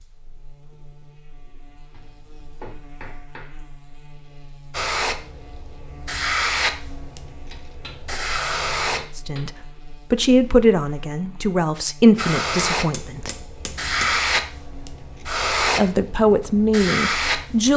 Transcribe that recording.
But she had put it on again, to Ralph's infinite disappointment. Of the poet's meaning,